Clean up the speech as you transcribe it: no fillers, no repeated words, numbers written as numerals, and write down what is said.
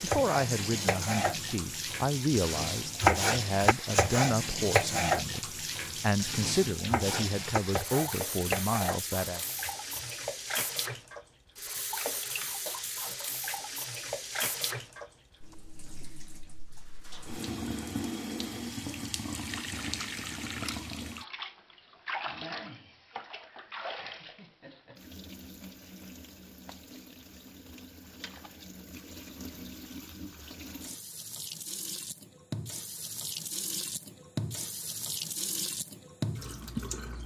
Before I had ridden 100 feet, I realized that I had a done-up horse under me, and considering that he had covered over 40 miles that afternoon,